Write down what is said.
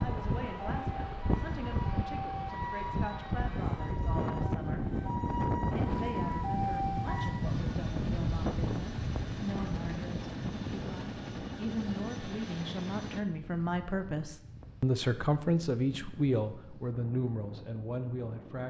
I was away in Glasgow, hunting up some particulars of the great Scotch plant robberies all last summer. Can't say I remember much of what was done in the Wilmot business." "No, Margaret," he thought, "even your pleading shall not turn me from my purpose." On the circumference of each wheel were the numerals, and one wheel had fractured